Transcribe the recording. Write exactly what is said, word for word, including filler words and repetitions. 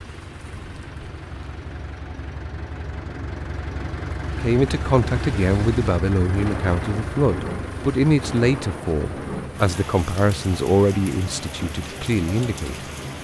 came into contact again with the Babylonian account of the flood, but in its later form, as the comparisons already instituted clearly indicate.